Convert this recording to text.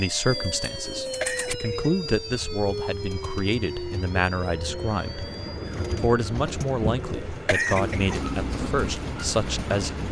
these circumstances, to conclude that this world had been created in the manner I described, for it is much more likely that God made it at the first such as